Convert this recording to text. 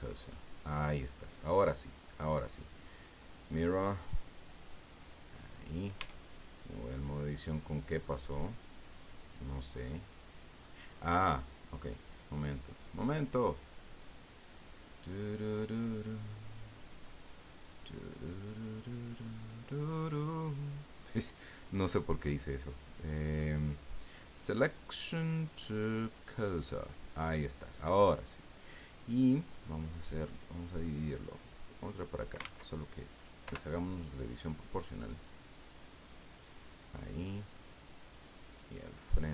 cursor. Ahí estás. Ahora sí. Ahora sí. Mirror. Ahí. Voy al modo edición. ¿Con qué pasó? No sé. Ah, ok. Momento. No sé por qué hice eso. Selection to cursor. Ahí estás. Ahora sí. Y vamos a dividirlo. Vamos a traer para acá. Solo que les hagamos la división proporcional. Ahí. Y al frente.